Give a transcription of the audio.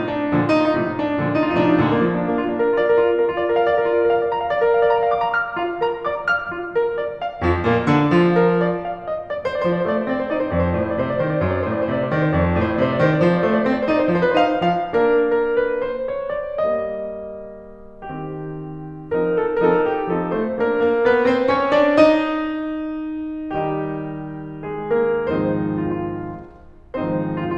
(no speech)